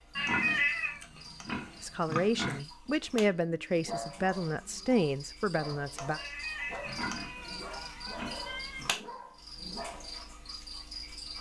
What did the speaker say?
Discoloration, which may have been the traces of betel nut stains for betel nuts about.